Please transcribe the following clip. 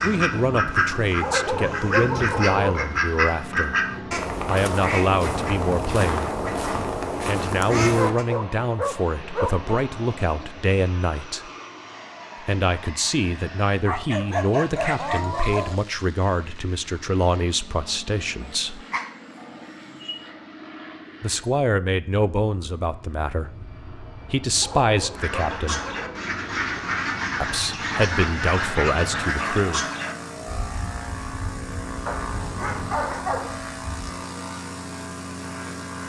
We had run up the trades to get the wind of the island we were after. I am not allowed to be more plain. And now we were running down for it with a bright lookout day and night. And I could see that neither he nor the captain paid much regard to Mr. Trelawney's protestations. The squire made no bones about the matter. He despised the captain. Perhaps had been doubtful as to the crew.